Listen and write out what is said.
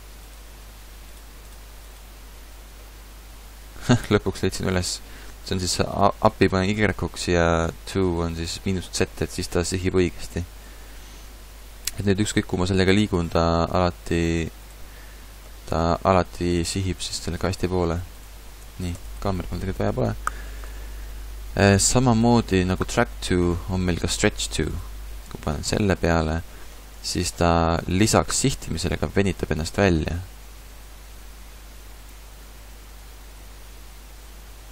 lõpuks leidsin üles. See on siis upi panen Y-koks ja 2 on siis -z, et siis ta sihib õigesti. Et nüüd ükskõik, kui ma sellega liigun, ta alati sihib siis selle kasti poole. Nii, kaamera mul tegelikult vaja pole. Samamoodi nagu track 2 on meil ka stretch 2. Kui panen selle peale, siis ta lisaks sihtimisele ka venitab ennast välja.